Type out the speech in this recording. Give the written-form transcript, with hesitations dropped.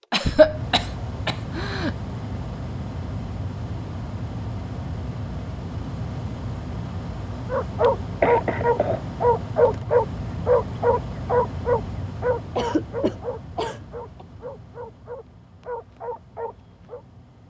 (no speech)